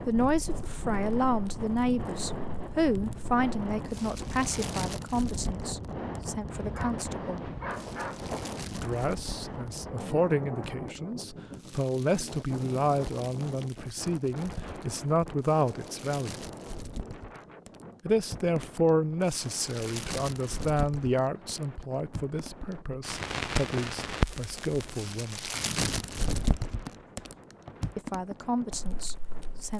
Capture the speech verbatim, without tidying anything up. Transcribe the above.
The noise of the fray alarmed the neighbours, who, finding they could not pacify the combatants, sent for the constable. Dress, as affording indications, though less to be relied on than the preceding, is not without its value. It is therefore necessary to understand the arts employed for this purpose, at least by skillful women. By the combatants, sent